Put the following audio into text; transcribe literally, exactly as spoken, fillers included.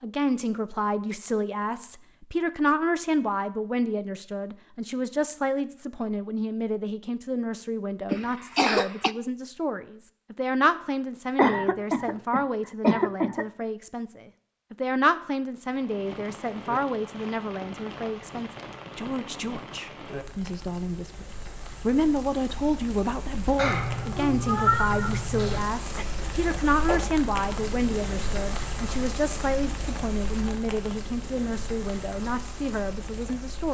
Again Tink replied, "You silly ass." Peter could not understand why, but Wendy understood, and she was just slightly disappointed when he admitted that he came to the nursery window not to see her but to listen to stories. If they are not claimed in seven days, they are sent far away to the Neverland to defray expenses. If they are not claimed in seven days, they are sent far away to the Neverland to defray expenses. George, George, Missus Darling whispered. Remember what I told you about that boy. Again Tink replied, "You silly ass." Peter could not understand why, but Wendy understood, and she was just slightly disappointed when he admitted that he came to the nursery window not to see her but to listen to stories.